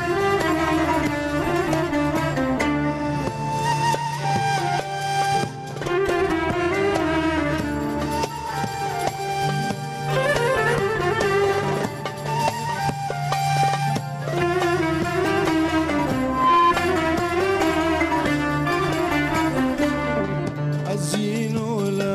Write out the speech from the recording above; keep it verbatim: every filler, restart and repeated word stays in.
(no speech)